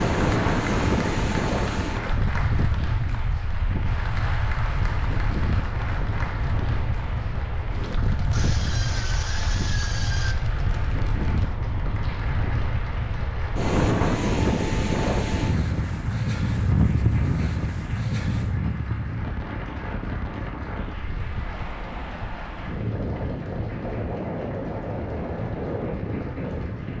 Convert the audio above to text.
(no speech)